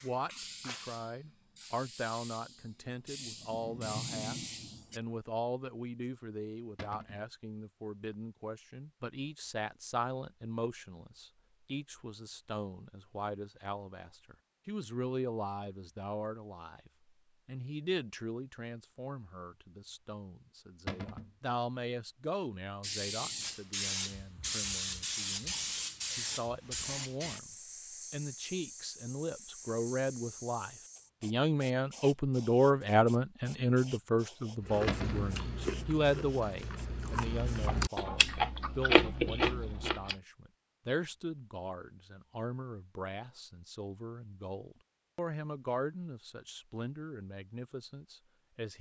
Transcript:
"What!" he cried, "art thou not contented with all thou hast, and with all that we do for thee without asking the forbidden question?" But each sat silent and motionless; each was a stone as white as alabaster. She was really alive as thou art alive, and he did truly transform her to this stone, said Zadok. "Thou mayest go now, Zadok," said the young man, trembling with eagerness. He saw it become warm, and the cheeks and lips grow red with life. The young man opened the door of adamant and entered the first of the vaulted rooms. He led the way, and the young man followed, filled with wonder and astonishment. There stood guards in armor of brass and silver and gold. Before him a garden of such splendor and magnificence as